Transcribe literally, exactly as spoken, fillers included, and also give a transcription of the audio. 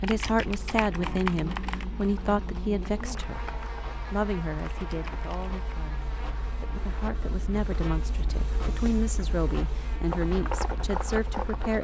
and his heart was sad within him when he thought that he had vexed her, loving her as he did with all his heart, but with a heart that was never demonstrative. Between Mrs. Roby and her niece, which had served to prepare